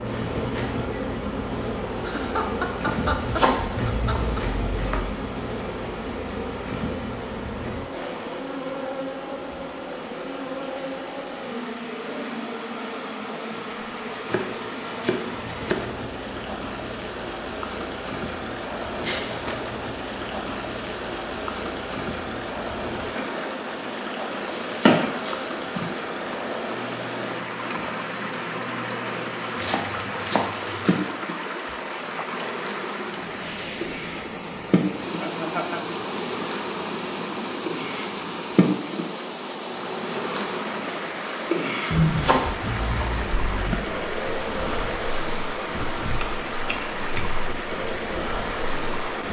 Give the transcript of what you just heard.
(no speech)